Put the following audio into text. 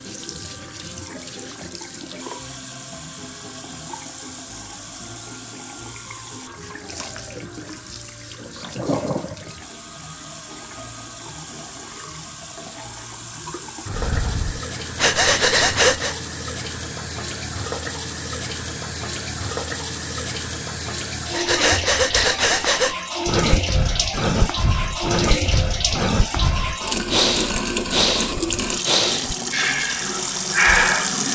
(no speech)